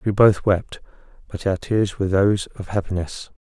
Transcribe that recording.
We both wept, but our tears were those of happiness.